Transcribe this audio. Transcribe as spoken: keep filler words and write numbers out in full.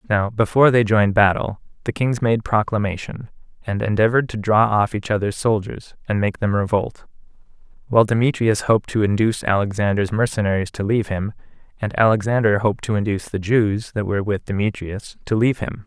Now, before they joined battle, the kings made proclamation, and endeavored to draw off each other's soldiers and make them revolt. While Demetrius hoped to induce Alexander's mercenaries to leave him, and Alexander hoped to induce the Jews that were with Demetrius to leave him.